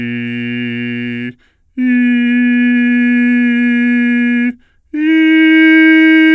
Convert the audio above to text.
(no speech)